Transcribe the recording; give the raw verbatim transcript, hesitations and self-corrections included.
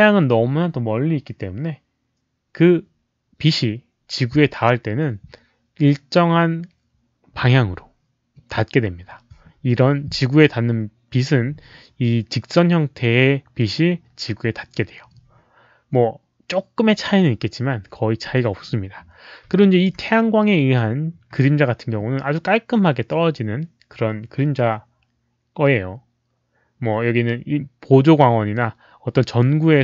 태양은 너무나 더 멀리 있기 때문에 그 빛이 지구에 닿을 때는 일정한 방향으로 닿게 됩니다. 이런 지구에 닿는 빛은 이 직선 형태의 빛이 지구에 닿게 돼요. 뭐 조금의 차이는 있겠지만 거의 차이가 없습니다. 그리고 이제 이 태양광에 의한 그림자 같은 경우는 아주 깔끔하게 떨어지는 그런 그림자 거예요. 뭐 여기는 이 보조광원이나 어떤 전구에